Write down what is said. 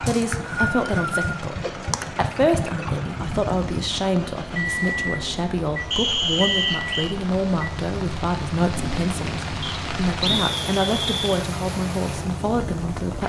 That is, I felt that on second thought. At first, Aunt Debbie, I thought I would be ashamed to offer Miss Mitchell a shabby old book, worn with much reading and all marked over with father's notes and pencils. And I got out, and I left a boy to hold my horse and followed them onto the platform.